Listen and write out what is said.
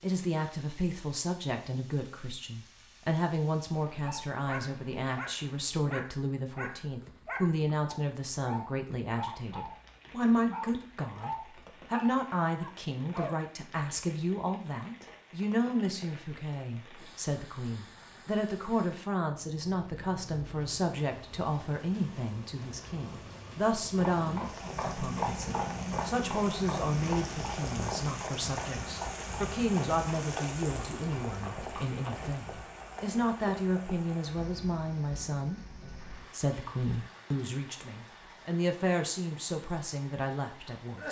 It is the act of a faithful subject and a good Christian." And having once more cast her eyes over the act, she restored it to Louis XIV, whom the announcement of the sum greatly agitated. "Why, my good God, have not I, the king, the right to ask of you all that?" "You know, Monsieur Fouquet," said the queen, "that at the court of France it is not the custom for a subject to offer anything to his king." "Thus, madame," Pontcombe said, "such horses are made for kings, not for subjects; for kings ought never to yield to any one in anything." "Is not that your opinion as well as mine, my son?" said the queen. "News reached me, and the affair seemed so pressing that I left at once."